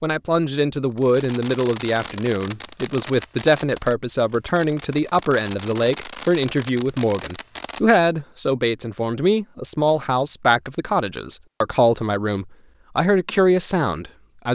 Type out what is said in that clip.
When I plunged into the wood in the middle of the afternoon, it was with the definite purpose of returning to the upper end of the lake for an interview with Morgan, who had, so Bates informed me, a small house back of the cottages. Our call to my room, I heard a curious sound,